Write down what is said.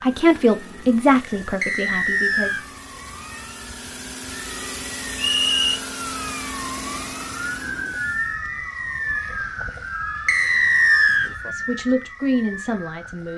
I can't feel exactly perfectly happy because which looked green in some lights and moods.